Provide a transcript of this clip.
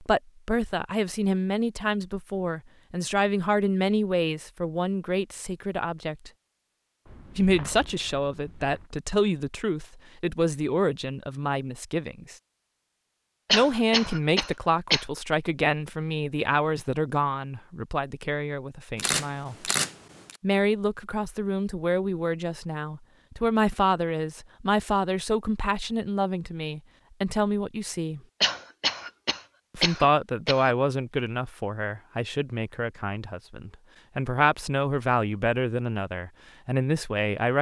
But, Bertha, I have seen him many times before, and striving hard in many ways for one great sacred object. He made such a show of it that, to tell you the truth, it was the origin of my misgivings. No hand can make the clock which will strike again for me the hours that are gone, replied the carrier with a faint smile. Mary, look across the room to where we were just now, to where my father is, my father so compassionate and loving to me, and tell me what you see. Often thought that though I wasn't good enough for her, I should make her a kind husband, and perhaps know her value better than another, and in this way I